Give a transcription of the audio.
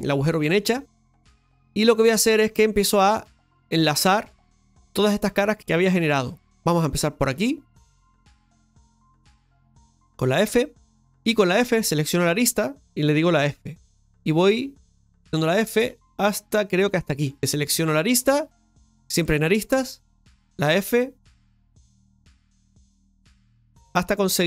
el agujero bien hecha. Y lo que voy a hacer es que empiezo a enlazar todas estas caras que había generado. Vamos a empezar por aquí. Con la F. Y con la F selecciono la arista y le digo la F. Y voy dando la F hasta, creo que hasta aquí. Selecciono la arista. Siempre en aristas. La F. Hasta conseguir